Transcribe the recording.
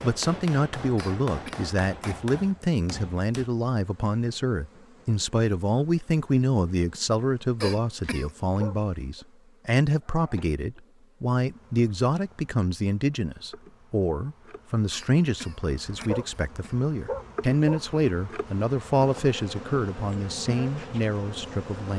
But something not to be overlooked is that if living things have landed alive upon this earth, in spite of all we think we know of the accelerative velocity of falling bodies, and have propagated, why, the exotic becomes the indigenous, or, from the strangest of places, we'd expect the familiar. 10 minutes later, another fall of fish has occurred upon this same narrow strip of land.